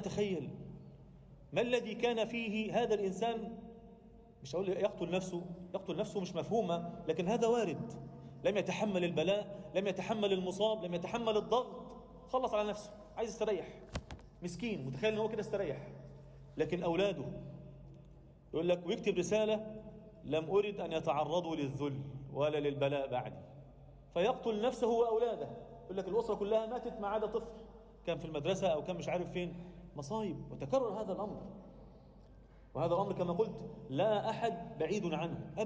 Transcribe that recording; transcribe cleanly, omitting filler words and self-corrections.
تخيل ما الذي كان فيه هذا الإنسان. مش هقول يقتل نفسه مش مفهومة، لكن هذا وارد. لم يتحمل البلاء، لم يتحمل المصاب، لم يتحمل الضغط، خلص على نفسه، عايز يستريح، مسكين، متخيل ان هو كده استريح. لكن أولاده يقول لك ويكتب رسالة: لم أرد أن يتعرضوا للذل ولا للبلاء بعدي، فيقتل نفسه وأولاده. يقول لك الأسرة كلها ماتت ما عدا طفل كان في المدرسة أو كان مش عارف فين. مصايب، وتكرر هذا الأمر. وهذا الأمر كما قلت لا أحد بعيد عنه.